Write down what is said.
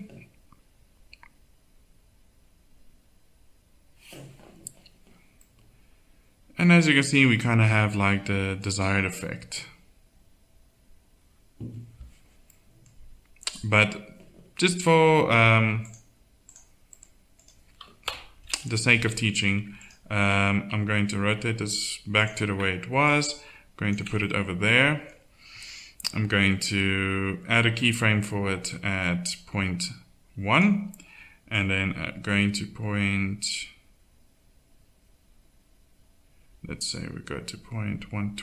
And as you can see, we kind of have like the desired effect. But just for the sake of teaching, I'm going to rotate this back to the way it was. I'm going to put it over there. I'm going to add a keyframe for it at 0.1, and then I'm going to let's say we go to 0.120.